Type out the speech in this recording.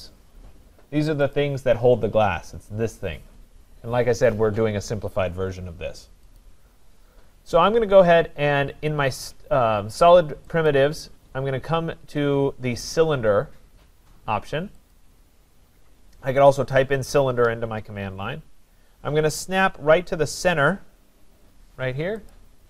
These are the things that hold the glass. It's this thing. And like I said, we're doing a simplified version of this. So I'm going to go ahead and in my solid primitives, I'm going to come to the cylinder option. I could also type in cylinder into my command line. I'm going to snap right to the center right here.